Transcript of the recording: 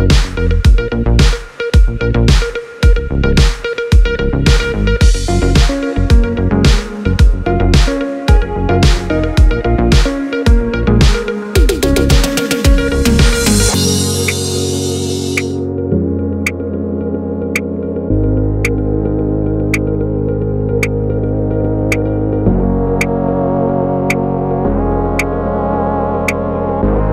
(no speech)